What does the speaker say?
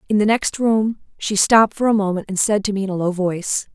In the next room, she stopped for a moment and said to me in a low voice,